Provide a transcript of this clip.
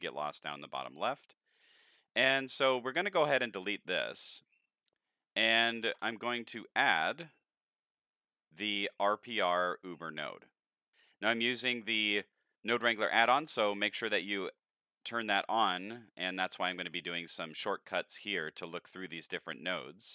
get lost down the bottom left. And so we're going to go ahead and delete this. And I'm going to add the RPR Uber node. Now I'm using the Node Wrangler add-on, so make sure that you turn that on, and that's why I'm going to be doing some shortcuts here to look through these different nodes.